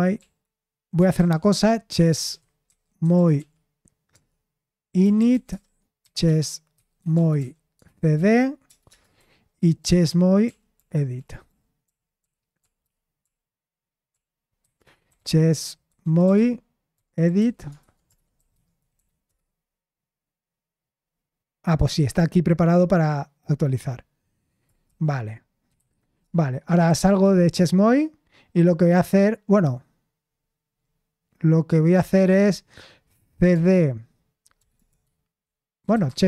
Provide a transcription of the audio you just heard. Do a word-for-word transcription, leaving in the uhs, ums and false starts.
Voy a hacer una cosa, chessmoy init, chessmoy cd y chessmoy edit. Chessmoy edit. Ah, pues sí, está aquí preparado para actualizar. Vale. Vale, ahora salgo de chessmoy y lo que voy a hacer, bueno, lo que voy a hacer es cd. Bueno,